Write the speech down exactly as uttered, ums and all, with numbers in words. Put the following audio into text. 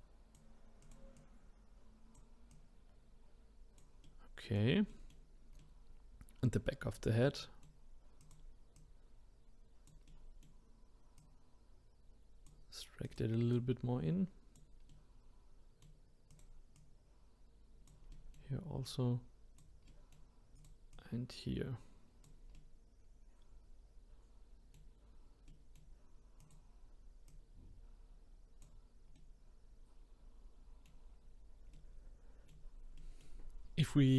Okay. And the back of the head. Let's drag that a little bit more in. Here also. And here. If we